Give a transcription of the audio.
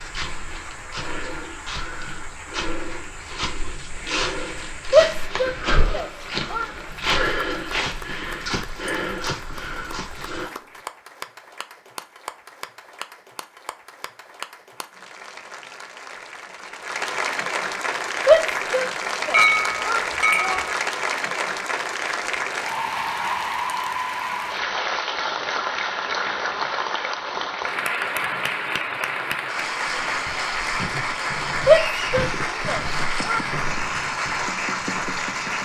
(no speech)